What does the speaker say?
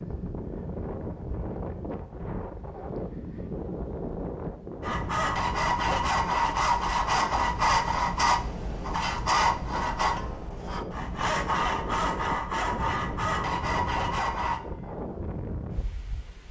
(no speech)